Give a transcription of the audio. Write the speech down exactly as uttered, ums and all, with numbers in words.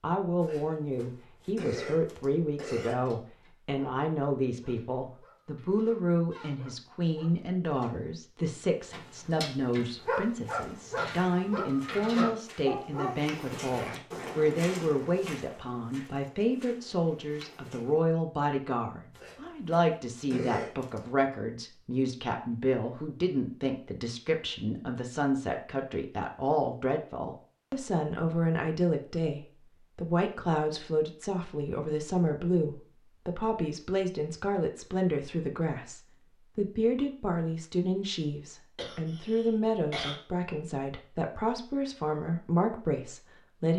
I will warn you, he was hurt three weeks ago, and I know these people. The Boolaroo and his queen and daughters, the six snub-nosed princesses, dined in formal state in the banquet hall, where they were waited upon by favorite soldiers of the royal bodyguard. I'd like to see that book of records, mused Captain Bill, who didn't think the description of the Sunset Country at all dreadful. The sun over an idyllic day. The white clouds floated softly over the summer blue. The poppies blazed in scarlet splendor through the grass. The bearded barley stood in sheaves, and through the meadows of Brackenside that prosperous farmer, Mark Brace, led